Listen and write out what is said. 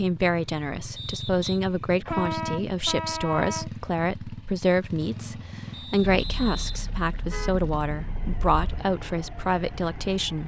became very generous, disposing of a great quantity of ship's stores, claret, preserved meats, and great casks packed with soda water, brought out for his private delectation.